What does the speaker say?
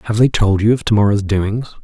Have they told you of tomorrow's doings?